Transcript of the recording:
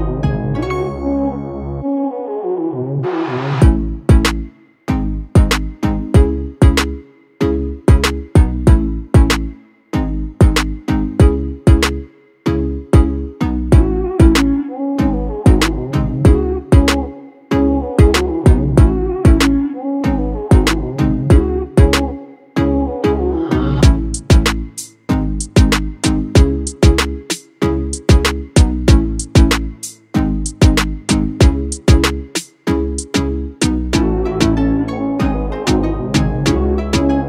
(no speech)